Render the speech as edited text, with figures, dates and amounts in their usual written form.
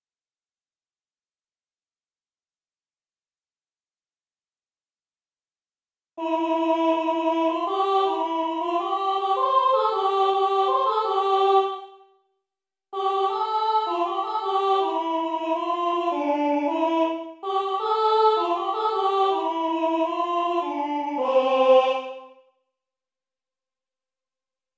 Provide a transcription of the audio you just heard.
(no speech)